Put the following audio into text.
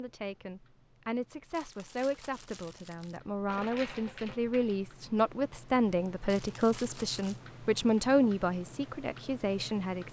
undertaken, and its success was so acceptable to them that Morano was instantly released, notwithstanding the political suspicion which Montoni by his secret accusation had